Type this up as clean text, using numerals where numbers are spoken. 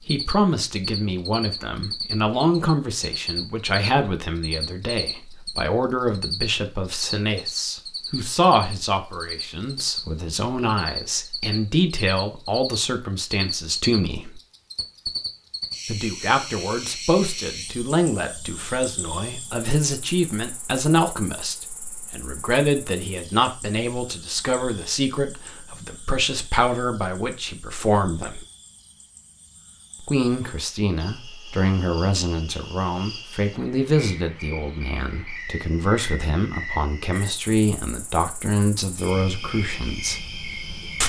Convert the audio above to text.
He promised to give me one of them in a long conversation which I had with him the other day, by order of the Bishop of Senés, who saw his operations with his own eyes, and detailed all the circumstances to me. The Duke afterwards boasted to Lenglet du Fresnoy of his achievement as an alchemist, and regretted that he had not been able to discover the secret of the precious powder by which he performed them. Queen Christina, during her residence at Rome, frequently visited the old man to converse with him upon chemistry and the doctrines of the Rosicrucians.